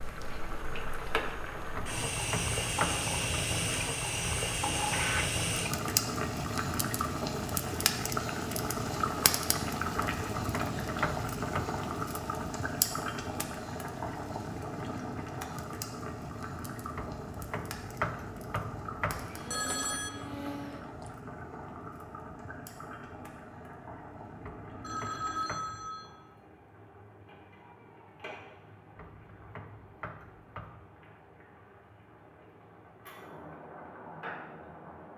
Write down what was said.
(no speech)